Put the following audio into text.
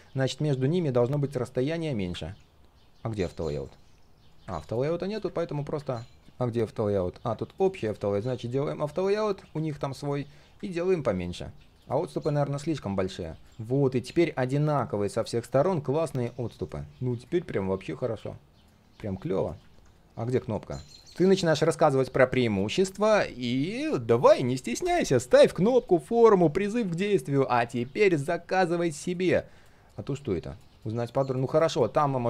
Значит, между ними должно быть расстояние меньше. А где автолейаут? Автолейаута нету, поэтому просто... А где автолейаут? Тут общий автолейаут. Значит, делаем автолейаут, у них там свой, и делаем поменьше. А отступы, наверное, слишком большие. Вот, и теперь одинаковые со всех сторон классные отступы. Ну, теперь прям вообще хорошо. Прям клево. А где кнопка? Ты начинаешь рассказывать про преимущества, и давай, не стесняйся, ставь кнопку, форму, призыв к действию, а теперь заказывай себе. А то что это? Узнать подробно. Ну хорошо, там мы